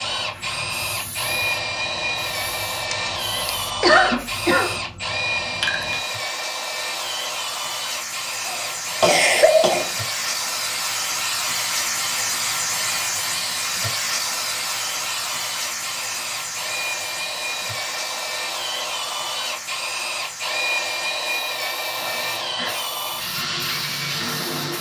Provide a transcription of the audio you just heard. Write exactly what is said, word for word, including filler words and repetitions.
(no speech)